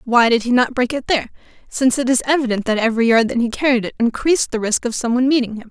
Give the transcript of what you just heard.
Why did he not break it there, since it is evident that every yard that he carried it increased the risk of someone meeting him?